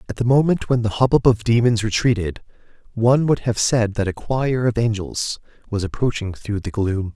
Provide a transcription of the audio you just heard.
At the moment when the hubbub of demons retreated, one would have said that a choir of angels was approaching through the gloom.